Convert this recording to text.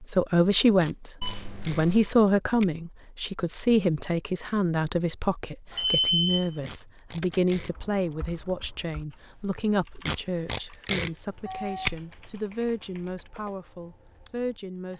So over she went, and when he saw her coming, she could see him take his hand out of his pocket, getting nervous, and beginning to play with his watch chain, looking up at the church, and in supplication to the Virgin most powerful, Virgin most